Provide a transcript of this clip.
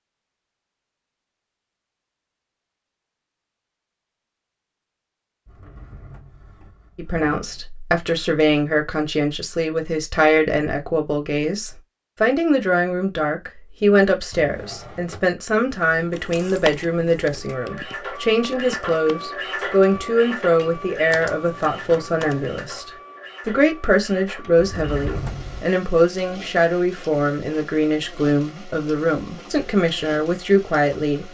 he pronounced, after surveying her conscientiously with his tired and equable gaze. Finding the drawing room dark, he went upstairs and spent some time between the bedroom and the dressing room, changing his clothes, going to and fro with the air of a thoughtful somnambulist. The great personage rose heavily, an imposing, shadowy form in the greenish gloom of the room. The Assistant Commissioner withdrew quietly